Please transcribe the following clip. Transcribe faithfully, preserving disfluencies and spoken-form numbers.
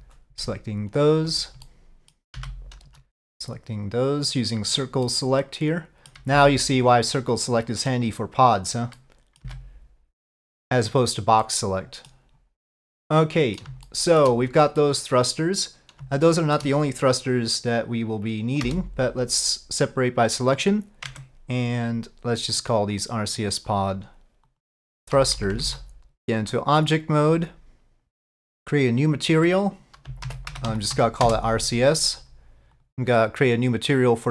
selecting those, selecting those, using circle select here. Now you see why circle select is handy for pods, huh? As opposed to box select. Okay, so we've got those thrusters. Uh, those are not the only thrusters that we will be needing, but let's separate by selection. And let's just call these R C S pod thrusters. Get into object mode, create a new material. I'm just gonna call it R C S. I'm gonna create a new material for